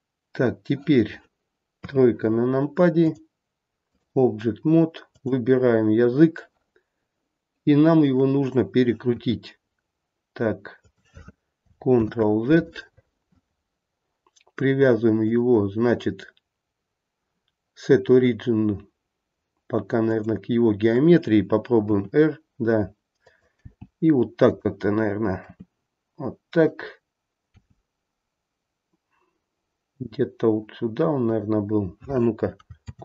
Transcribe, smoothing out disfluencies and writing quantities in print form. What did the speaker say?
Так, теперь тройка на нампаде. Object Mode. Выбираем язык. И нам его нужно перекрутить. Так, Ctrl-Z. Привязываем его, значит, Set Origin. Пока, наверное, к его геометрии. Попробуем R. Да. И вот так как-то, наверное. Вот так. Где-то вот сюда он, наверное, был. А ну-ка.